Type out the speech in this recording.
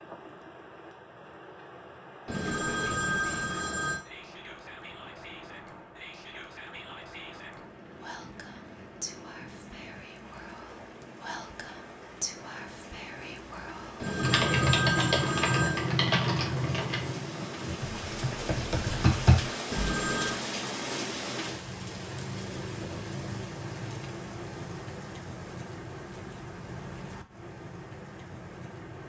Welcome to our fairy world. Welcome to our fairy world.